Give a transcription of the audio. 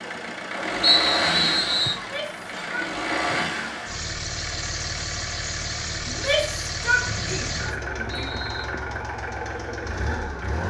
(no speech)